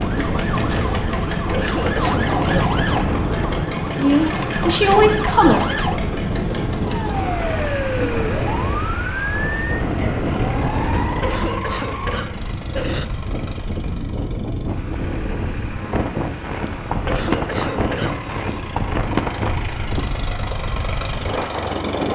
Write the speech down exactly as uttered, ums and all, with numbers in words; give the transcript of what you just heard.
And she always colors it.